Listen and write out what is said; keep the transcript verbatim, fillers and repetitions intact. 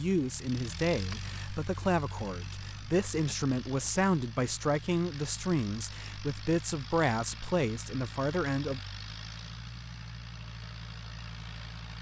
use in his day, but the clavichord. This instrument was sounded by striking the strings with bits of brass placed in the farther end of